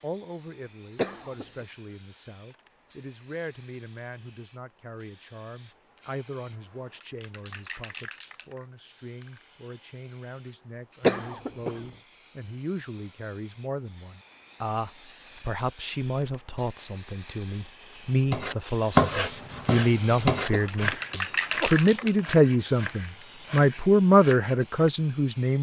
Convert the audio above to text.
All over Italy, but especially in the south, it is rare to meet a man who does not carry a charm, either on his watch chain or in his pocket, or on a string, or a chain around his neck under his clothes, and he usually carries more than one. Ah, perhaps she might have taught something to me. Me, the philosopher. You need not have feared me. Permit me to tell you something. My poor mother had a cousin whose name